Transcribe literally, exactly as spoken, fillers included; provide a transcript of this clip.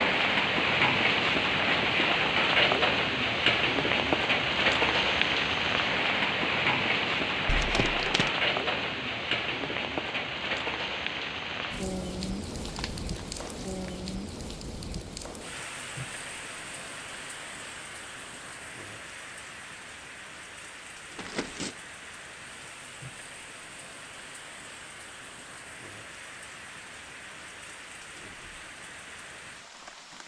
(no speech)